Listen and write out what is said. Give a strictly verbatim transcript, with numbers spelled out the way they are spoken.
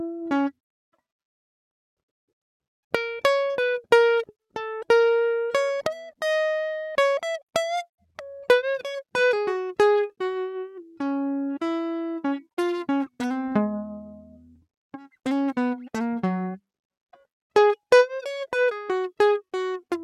(no speech)